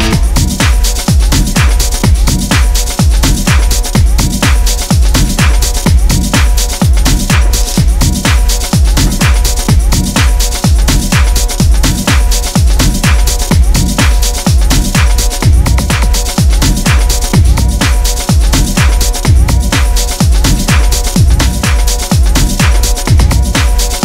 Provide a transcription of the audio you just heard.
(no speech)